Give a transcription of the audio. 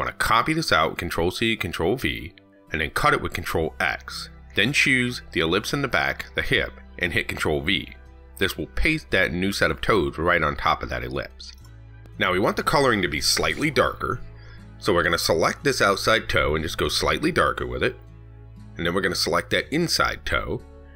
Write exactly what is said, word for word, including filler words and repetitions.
I want to copy this out with control C, control V, and then cut it with control X. Then choose the ellipse in the back, the hip, and hit control V. This will paste that new set of toes right on top of that ellipse. Now we want the coloring to be slightly darker, so we're going to select this outside toe and just go slightly darker with it. And then we're going to select that inside toe